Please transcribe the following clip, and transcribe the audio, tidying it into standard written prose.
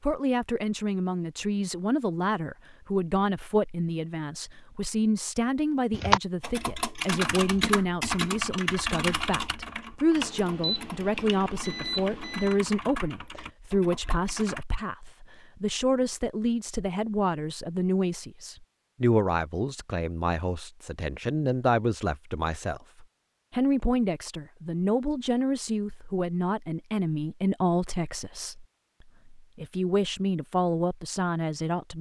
Shortly after entering among the trees, one of the latter, who had gone afoot in the advance, was seen standing by the edge of the thicket, as if waiting to announce some recently discovered fact. Through this jungle, directly opposite the fort, there is an opening, through which passes a path, the shortest that leads to the headwaters of the Nueces. New arrivals claimed my host's attention, and I was left to myself. Henry Poindexter, the noble, generous youth who had not an enemy in all Texas. If you wish me to follow up the sign as it ought to